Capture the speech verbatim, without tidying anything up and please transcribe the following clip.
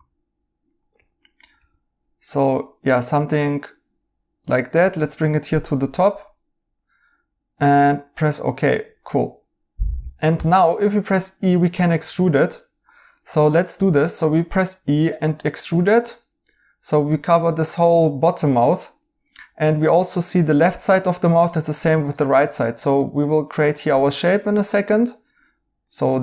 So yeah, something like that. Let's bring it here to the top and press OK. Cool. And now if we press E, we can extrude it. So let's do this. So we press E and extrude it. So we cover this whole bottom mouth. And we also see the left side of the mouth is the same with the right side. So we will create here our shape in a second. So